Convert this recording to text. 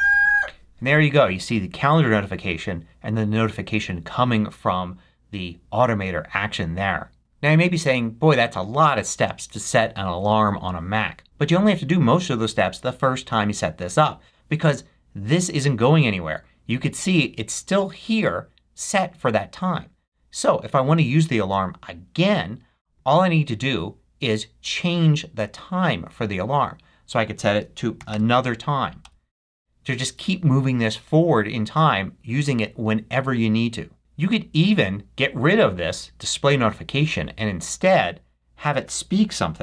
And there you go. You see the calendar notification and the notification coming from the Automator action there. Now you may be saying, boy, that's a lot of steps to set an alarm on a Mac. But you only have to do most of those steps the first time you set this up because this isn't going anywhere. You could see it's still here set for that time. So if I want to use the alarm again, all I need to do is change the time for the alarm. So I could set it to another time. To just keep moving this forward in time using it whenever you need to. You could even get rid of this display notification and instead have it speak something.